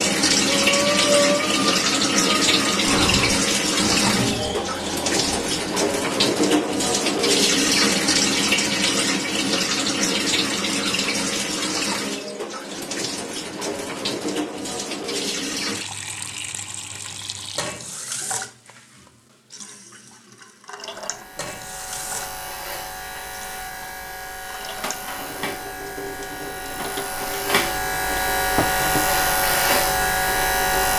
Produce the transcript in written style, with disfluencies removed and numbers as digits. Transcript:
(no speech)